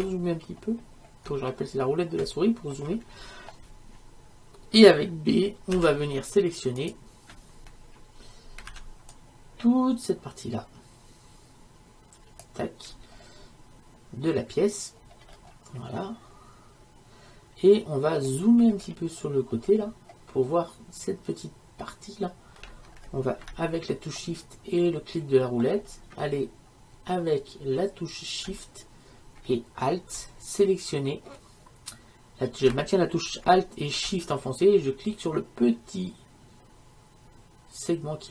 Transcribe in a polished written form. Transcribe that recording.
zoomer un petit peu. Donc je rappelle, c'est la roulette de la souris pour zoomer. Et avec B, on va venir sélectionner toute cette partie-là. Tac. De la pièce. Voilà. Et on va zoomer un petit peu sur le côté là, pour voir cette petite partie-là. On va, avec la touche Shift et le clic de la roulette, aller avec la touche Shift et Alt, sélectionner. Je maintiens la touche Alt et Shift enfoncée et je clique sur le petit segment qui